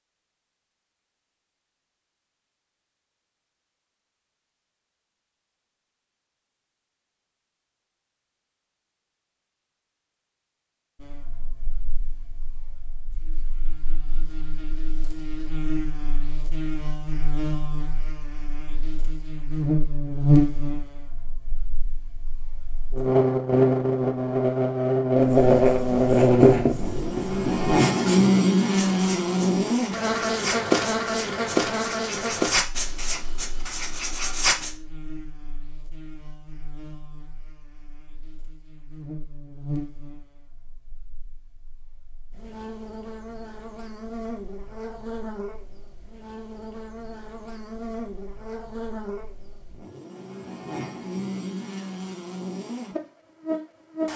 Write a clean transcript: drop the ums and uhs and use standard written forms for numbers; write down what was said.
(no speech)